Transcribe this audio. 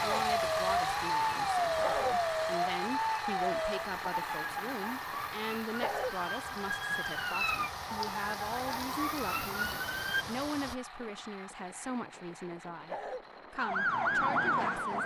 why the plot is feeling so bad. And then he won't take up other folks' room, and the next goddess must sit at bottom. You have all reason to love him. No one of his parishioners has so much reason as I. Come, charge your glasses